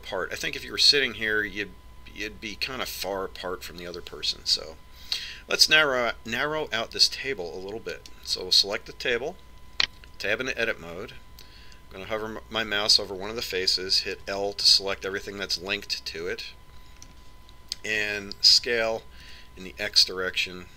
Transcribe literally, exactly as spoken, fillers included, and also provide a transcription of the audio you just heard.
apart. I think if you were sitting here, you'd, you'd be kind of far apart from the other person. So let's narrow, narrow out this table a little bit. So we'll select the table, tab into edit mode. I'm going to hover my mouse over one of the faces, hit L to select everything that's linked to it, and scale in the X direction